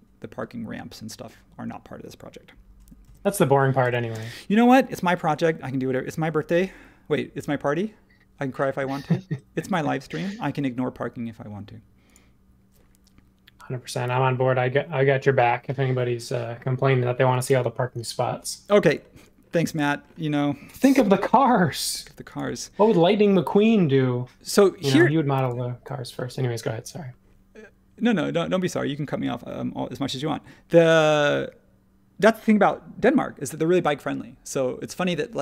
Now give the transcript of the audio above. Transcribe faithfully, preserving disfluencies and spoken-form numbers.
the parking ramps and stuff are not part of this project. That's the boring part anyway. You know what? It's my project. I can do whatever. It's my birthday. Wait, it's my party. I can cry if I want to. It's my live stream. I can ignore parking if I want to. one hundred percent. I'm on board. I got, I got your back if anybody's uh, complaining that they want to see all the parking spots. Okay. Thanks, Matt. You know, think of the cars. Think of the cars. What would Lightning McQueen do? So you here, know, he would model the cars first. Anyways, go ahead. Sorry. No, no, don't, don't be sorry. You can cut me off um, all, as much as you want. The that's the thing about Denmark is that they're really bike friendly. So it's funny that